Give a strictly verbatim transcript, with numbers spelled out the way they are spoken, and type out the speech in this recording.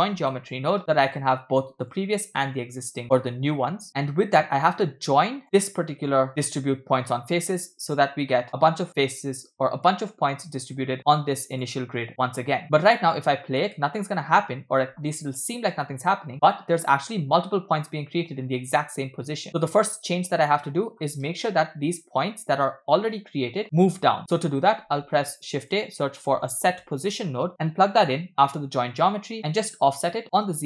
join geometry node that I can have both the previous and the existing or the new ones. And with that, I have to join this particular distribute points on faces so that we get a bunch of faces or a bunch of points distributed on this initial grid once again. But right now, if I play it, nothing's going to happen, or at least it'll seem like nothing's happening, but there's actually multiple points being created in the exact same position. So the first change that I have to do is make sure that these points that are already created move down. So to do that, I'll press Shift A, search for a set position node and plug that in after the join geometry and just offset it on the Z